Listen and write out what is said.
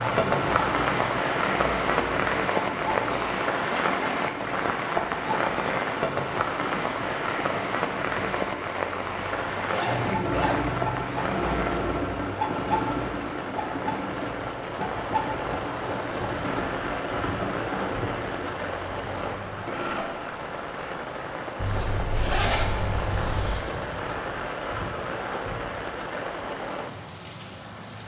(no speech)